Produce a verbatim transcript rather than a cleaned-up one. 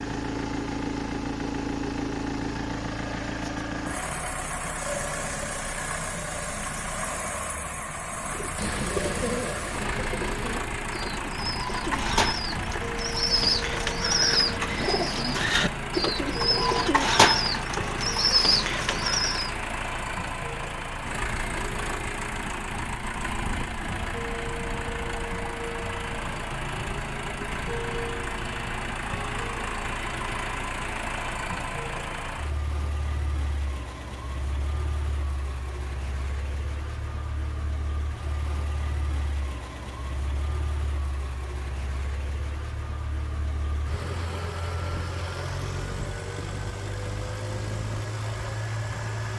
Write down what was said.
(no speech)